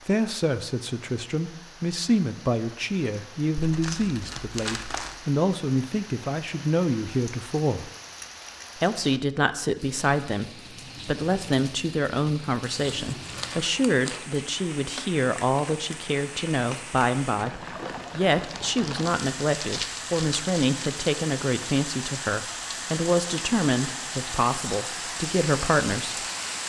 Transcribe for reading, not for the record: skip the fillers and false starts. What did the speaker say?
"Fair sir," said Sir Tristram, "meseemeth by your cheer ye have been diseased but late, and also methinketh I should know you heretofore." Elsie did not sit beside them, but left them to their own conversation, assured that she would hear all that she cared to know by and by. Yet she was not neglected, for Miss Rennie had taken a great fancy to her, and was determined, if possible, to get her partners.